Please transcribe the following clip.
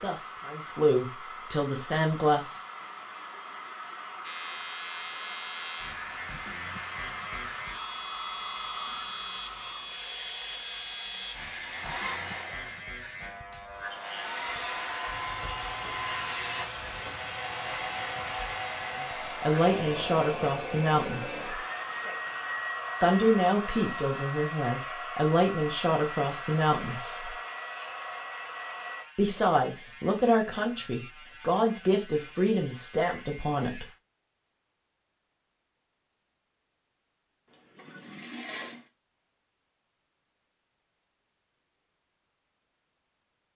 Thus time flew, till the sandblast and lightning shot across the mountains. Thunder now peeped over her head, and lightning shot across the mountains. Besides, look at our country. God's gift of freedom is stamped upon it.